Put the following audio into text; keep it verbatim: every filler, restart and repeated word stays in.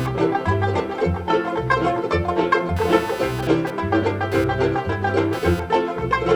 (no speech)